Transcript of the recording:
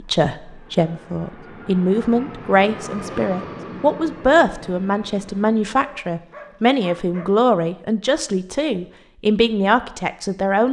Jem thought. In movement, grace and spirit. What was birth to a Manchester manufacturer, many of whom glory, and justly too, in being the architects of their own